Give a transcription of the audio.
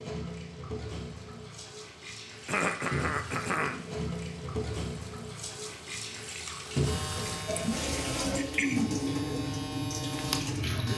(no speech)